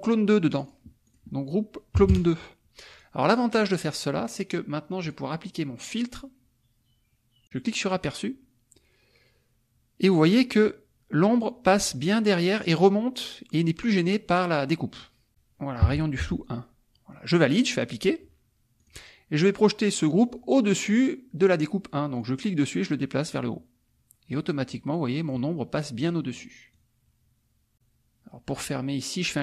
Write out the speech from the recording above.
clone 2 dedans. Donc groupe clone 2. Alors l'avantage de faire cela, c'est que maintenant je vais pouvoir appliquer mon filtre. Je clique sur aperçu. Et vous voyez que l'ombre passe bien derrière et remonte et n'est plus gênée par la découpe. Voilà, rayon du flou 1. Voilà, je valide, je fais appliquer. Et je vais projeter ce groupe au-dessus de la découpe 1. Donc je clique dessus et je le déplace vers le haut. Et automatiquement, vous voyez, mon ombre passe bien au-dessus. Alors pour fermer ici, je fais